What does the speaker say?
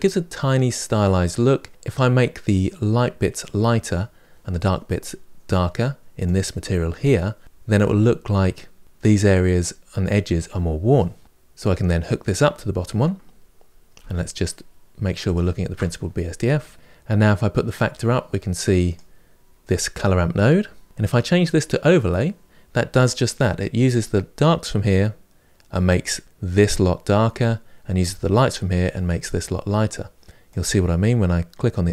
gives a tiny stylized look. If I make the light bits lighter and the dark bits darker in this material here, then it will look like these areas and edges are more worn. So I can then hook this up to the bottom one, and let's just make sure we're looking at the principled BSDF. And now if I put the factor up, we can see this color ramp node. And if I change this to overlay, that does just that. It uses the darks from here and makes this lot darker, and uses the lights from here and makes this lot lighter. You'll see what I mean when I click on the